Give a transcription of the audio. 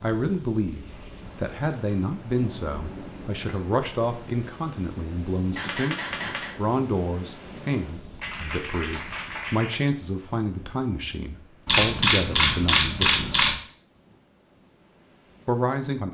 I really believe that had they not been so, I should have rushed off incontinently and blown Sphinx, Bron d'Ors, and, as it proved, my chances of finding the Time Machine altogether into non-existence. For rising on